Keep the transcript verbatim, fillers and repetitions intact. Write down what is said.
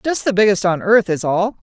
Just the biggest on Earth is all.